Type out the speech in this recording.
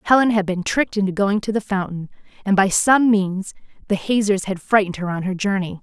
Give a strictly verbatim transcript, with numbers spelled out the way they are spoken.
Helen had been tricked into going to the fountain, and by some means the hazers had frightened her on her journey.